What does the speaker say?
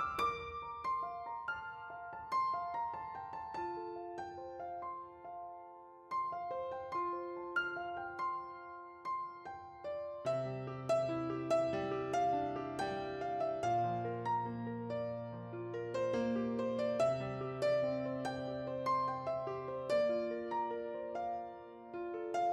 (no speech)